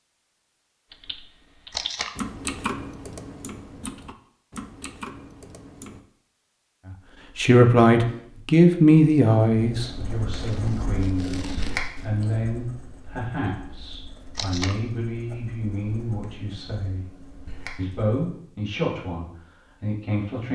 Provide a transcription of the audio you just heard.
She replied, "Give me the eyes of your 7 queens, and then perhaps I may believe you mean what you say." His bow, he shot one, and it came fluttering